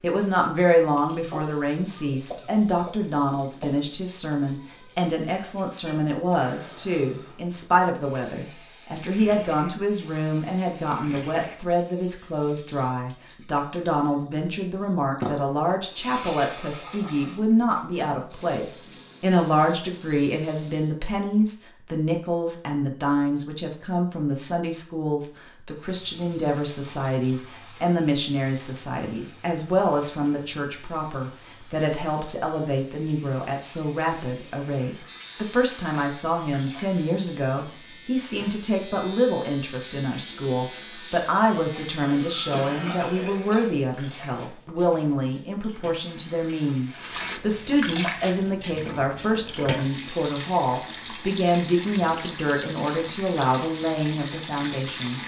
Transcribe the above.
It was not very long before the rain ceased, and Dr. Donald finished his sermon, and an excellent sermon it was, too, in spite of the weather. After he had gone to his room and had gotten the wet threads of his clothes dry, Dr. Donald ventured the remark that a large chapel at Tuskegee would not be out of place. In a large degree it has been the pennies, the nickels, and the dimes which have come from the Sunday schools, the Christian Endeavor societies, and the missionary societies, as well as from the church proper, that have helped to elevate the Negro at so rapid a rate. The first time I saw him, 10 years ago, he seemed to take but little interest in our school, but I was determined to show him that we were worthy of his help, willingly, in proportion to their means. The students, as in the case of our first building, Porter Hall, began digging out the dirt in order to allow the laying of the foundation.